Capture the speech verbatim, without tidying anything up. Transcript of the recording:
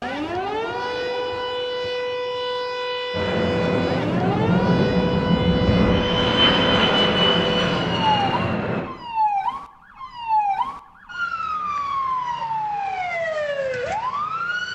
(no speech)